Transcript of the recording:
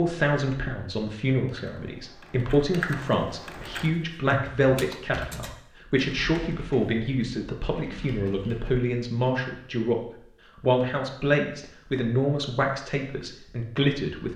£4,000 on the funeral ceremonies, importing from France a huge black velvet caterpillar, which had shortly before been used at the public funeral of Napoleon's Marshal Duroc, while the house blazed with enormous wax tapers and glittered with